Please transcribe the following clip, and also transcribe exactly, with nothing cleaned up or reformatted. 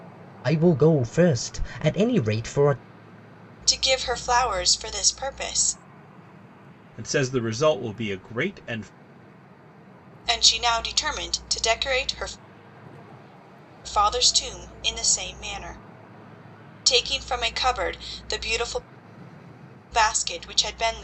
I will go first, at any rate for a... to give her flowers for this purpose. It says the result will be a great and... and she now determined to decorate her father's tomb in the same manner. Taking from a cupboard the beautiful basket which had been